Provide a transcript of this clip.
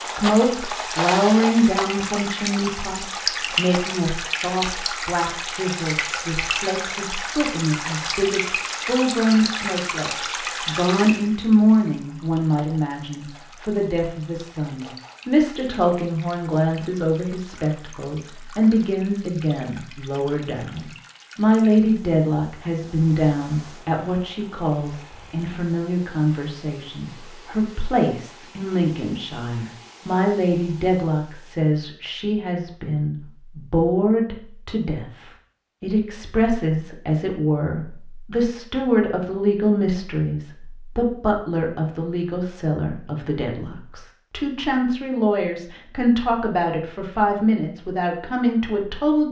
Smoke lowering down from chimney tops, making a soft black drizzle with flakes of sprigging as big as full-grown snowflakes, gone into mourning, one might imagine, for the death of the sun. Mr. Tulkinghorn glances over his spectacles and begins again, lower down. My Lady Dedlock has been down at what she calls, in familiar conversation, her place in Lincolnshire. My Lady Dedlock says she has been bored to death. It expresses, as it were, the steward of the legal mysteries, the butler of the legal cellar of the Dedlocks. 2 Chancery lawyers can talk about it for 5 minutes without coming to a total